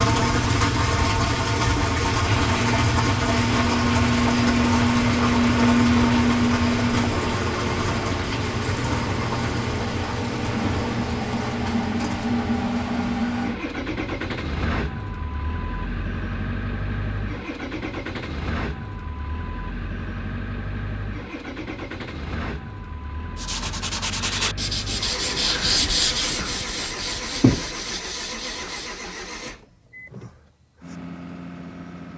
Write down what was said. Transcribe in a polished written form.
(no speech)